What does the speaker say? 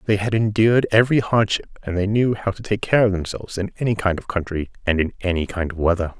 They had endured every hardship, and they knew how to take care of themselves in any kind of country and in any kind of weather.